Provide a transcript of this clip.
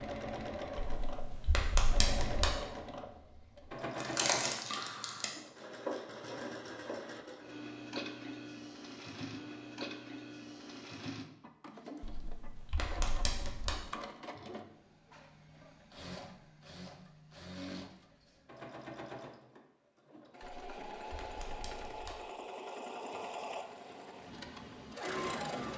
(no speech)